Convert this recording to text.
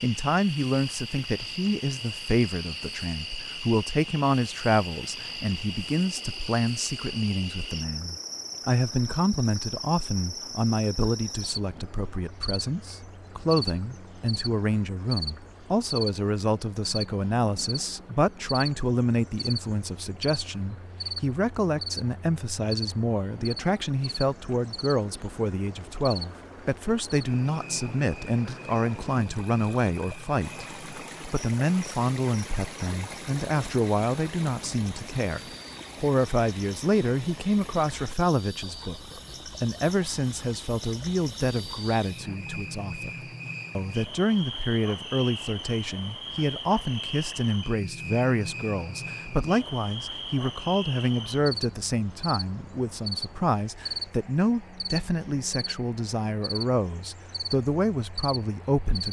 In time, he learns to think that he is the favorite of the tramp, who will take him on his travels, and he begins to plan secret meetings with the man. I have been complimented often on my ability to select appropriate presents, clothing, and to arrange a room. Also as a result of the psychoanalysis, but trying to eliminate the influence of suggestion, he recollects and emphasizes more the attraction he felt toward girls before the age of 12. At first they do not submit and are inclined to run away or fight, but the men fondle and pet them, and after a while they do not seem to care. 4 or 5 years later, he came across Rafalovich's book, and ever since has felt a real debt of gratitude to its author. That during the period of early flirtation, he had often kissed and embraced various girls, but likewise he recalled having observed at the same time, with some surprise, that no definitely sexual desire arose, though the way was probably open to